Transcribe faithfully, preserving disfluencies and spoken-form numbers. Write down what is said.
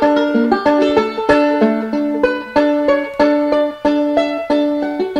(no speech)